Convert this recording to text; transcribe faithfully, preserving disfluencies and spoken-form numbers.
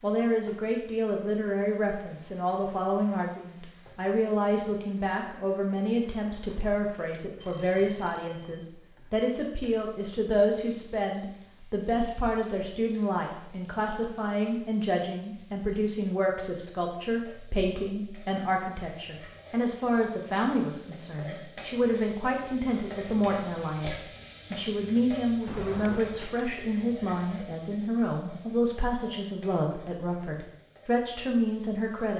While there is a great deal of literary reference in all the following argument, I realize, looking back over many attempts to paraphrase it for various audiences, that its appeal is to those who spend the best part of their student life in classifying and judging and producing works of sculpture, painting, and architecture. And as far as the family was concerned, she would have been quite contented with the Morton alliance, and she would meet him with the remembrance fresh in his mind, as in her own, of those passages of love at Rufford. Stretched her means and her credit